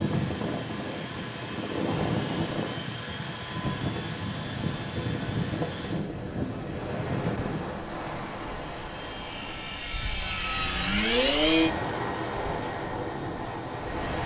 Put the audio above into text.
(no speech)